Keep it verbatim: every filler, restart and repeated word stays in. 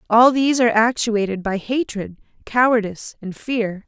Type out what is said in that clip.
All these are actuated by hatred, cowardice, and fear.